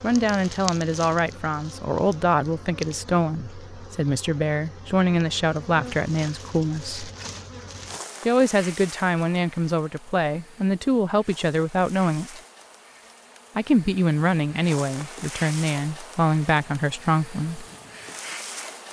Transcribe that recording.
"Run down and tell him it is all right, Franz, or old Dodd will think it is stolen," said Mr. Bear, joining in the shout of laughter at Nan's coolness. He always has a good time when Nan comes over to play, and the two will help each other without knowing it. "I can beat you in running, anyway," returned Nan, falling back on her strong point.